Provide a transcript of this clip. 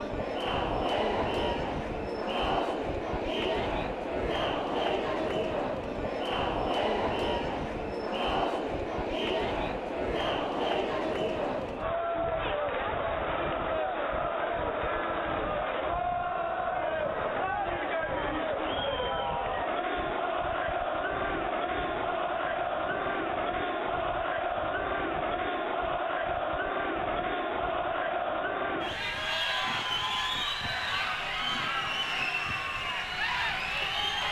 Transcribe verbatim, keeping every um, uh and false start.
(no speech)